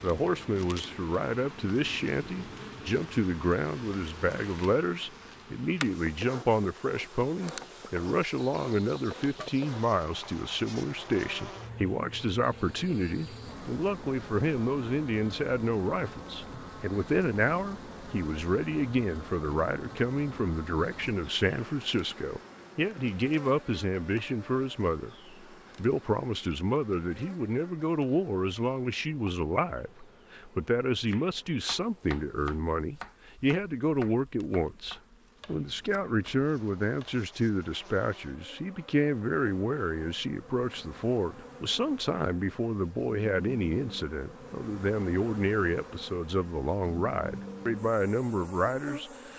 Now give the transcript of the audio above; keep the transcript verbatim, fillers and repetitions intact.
The horseman was to ride up to this shanty, jump to the ground with his bag of letters, immediately jump on the fresh pony, and rush along another fifteen miles to a similar station. He watched his opportunity, and luckily for him those Indians had no rifles, and within an hour he was ready again for the rider coming from the direction of San Francisco. Yet he gave up his ambition for his mother. Bill promised his mother that he would never go to war as long as she was alive, but that as he must do something to earn money, he had to go to work at once. When the scout returned with answers to the dispatchers, he became very wary as she approached the fort. It was some time before the boy had any incident, other than the ordinary episodes of the long ride, carried by a number of riders